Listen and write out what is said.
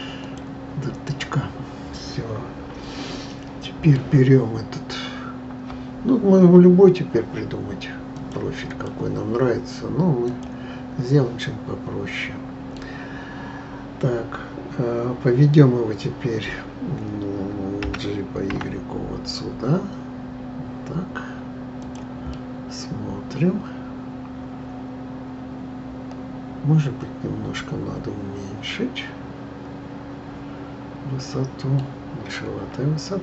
Дырточка. Все. Теперь берем этот. Ну, можем любой теперь придумать профиль, какой нам нравится. Но мы сделаем что-нибудь попроще. Так, поведем его теперь G по Y вот сюда. Так, смотрим. Может быть, немножко надо уменьшить высоту, большеватая высота.